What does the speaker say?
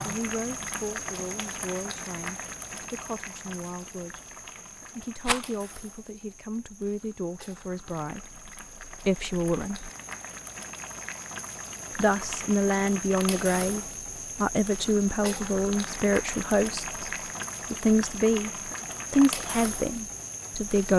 As he rode forth with all his royal train to the cottage in the wildwood, and he told the old people that he had come to woo their daughter for his bride, if she were willing. Thus, in the land beyond the grave, our ever too impalpable and spiritual hosts, the things to be, things that have been, of their